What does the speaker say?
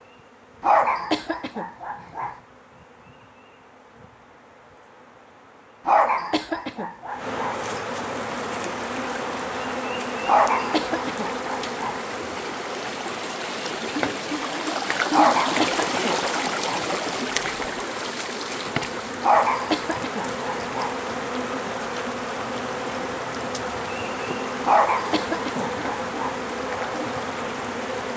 (no speech)